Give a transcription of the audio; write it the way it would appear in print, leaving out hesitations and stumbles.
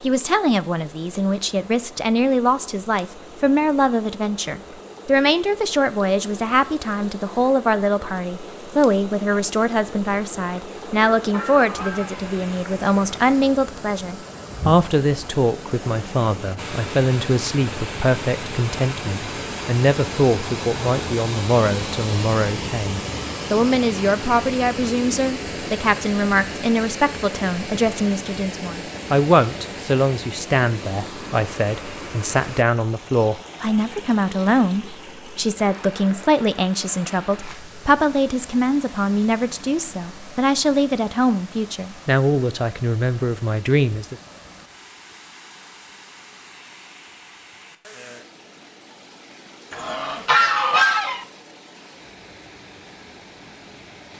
He was telling of one of these in which he had risked and nearly lost his life from mere love of adventure. The remainder of the short voyage was a happy time to the whole of our little party, Chloe, with her restored husband by her side, now looking forward to the visit to Viamede with almost unmingled pleasure. After this talk with my father, I fell into a sleep of perfect contentment, and never thought of what might be on the morrow till the morrow came. "The woman is your property, I presume, sir?" the captain remarked in a respectful tone, addressing Mr. Dinsmore. "I won't, so long as you stand there," I said, and sat down on the floor. "I never come out alone," she said, looking slightly anxious and troubled. "Papa laid his commands upon me never to do so, but I shall leave it at home in future." Now all that I can remember of my dream is that